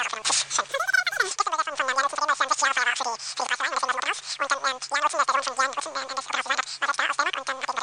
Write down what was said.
(no speech)